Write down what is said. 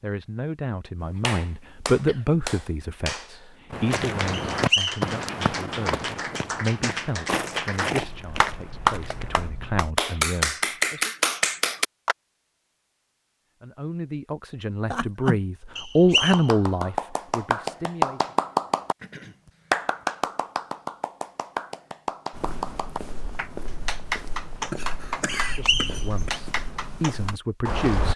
There is no doubt in my mind but that both of these effects, either wave and conduction of the Earth, may be felt when a discharge takes place between a cloud and the Earth. And only the oxygen left to breathe, all animal life, would be stimulated. Just once, isms were produced.